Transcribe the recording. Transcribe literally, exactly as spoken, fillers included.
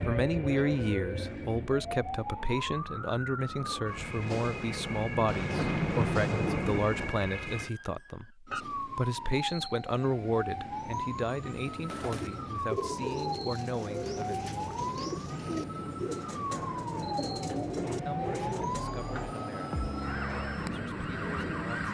For many weary years, Olbers kept up a patient and unremitting search for more of these small bodies, or fragments of the large planet as he thought them. But his patience went unrewarded, and he died in eighteen forty without seeing or knowing of any more.